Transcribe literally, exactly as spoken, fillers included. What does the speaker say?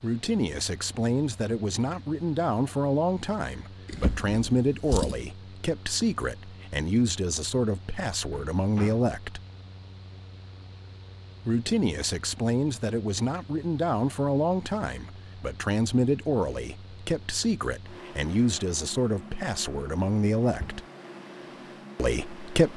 Rutinius explains that it was not written down for a long time, but transmitted orally, kept secret, and used as a sort of password among the elect. Rutinius explains that it was not written down for a long time, but transmitted orally, kept secret, and used as a sort of password among the elect. Kept